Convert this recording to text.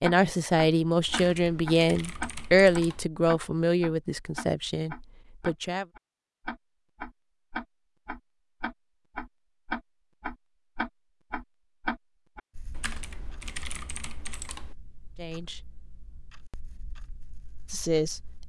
In our society, most children begin early to grow familiar with this conception, but travel change.